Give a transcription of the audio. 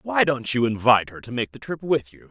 Why don't you invite her to make the trip with you?